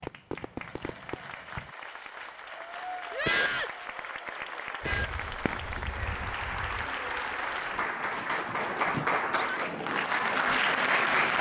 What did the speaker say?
(no speech)